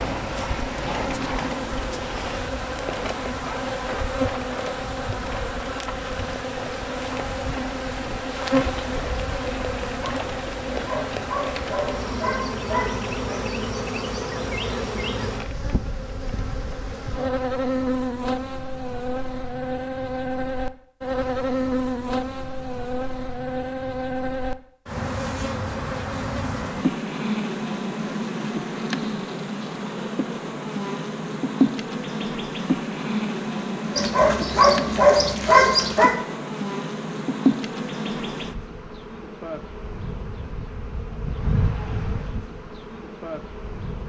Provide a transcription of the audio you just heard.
Super.